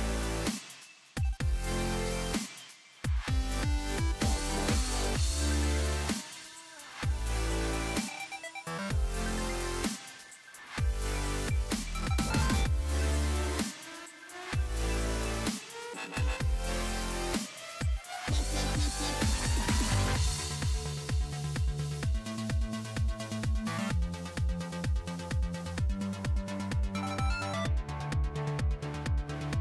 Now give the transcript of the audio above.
(no speech)